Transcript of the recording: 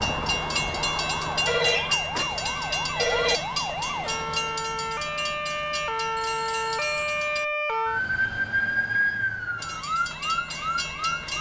(no speech)